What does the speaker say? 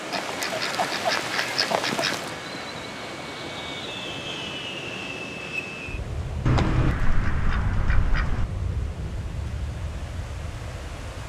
(no speech)